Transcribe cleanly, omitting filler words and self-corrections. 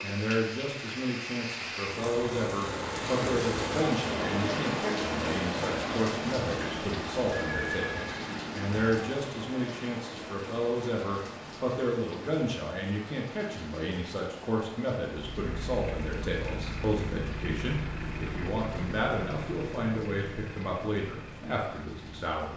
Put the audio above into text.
and there are just as many chances for a fellow as ever, but there's a potential when teammates contain such coarse methods to put salt in their tail. And there are just as many chances for a fellow as ever, but they're a little gun-shy, and you can't catch them by any such coarse method as putting salt in their tails. Close of education. If you want them bad enough, you'll find a way to pick them up later, after business hours.